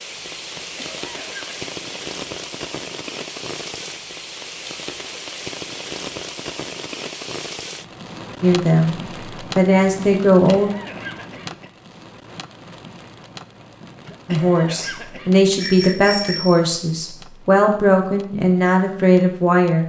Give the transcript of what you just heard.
Hear them. But as they grow old, a horse, and they should be the best of horses, well broken and not afraid of wire.